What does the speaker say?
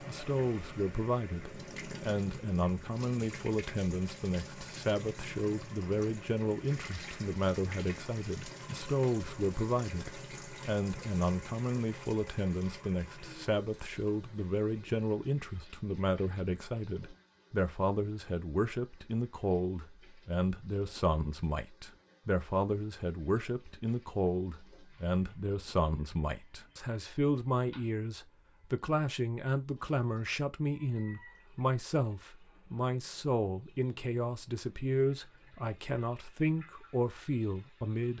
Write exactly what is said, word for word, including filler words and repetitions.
Stoves were provided, and an uncommonly full attendance the next Sabbath showed the very general interest the matter had excited. Stoves were provided, and an uncommonly full attendance the next Sabbath showed the very general interest the matter had excited. Their fathers had worshipped in the cold, and their sons might. Their fathers had worshipped in the cold, and their sons might. Has filled my ears, the clashing and the clamor shut me in. Myself, my soul, in chaos disappears. I cannot think or feel amid